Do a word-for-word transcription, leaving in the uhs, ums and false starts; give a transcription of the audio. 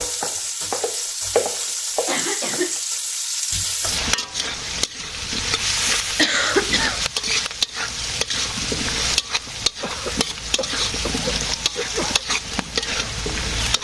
(no speech)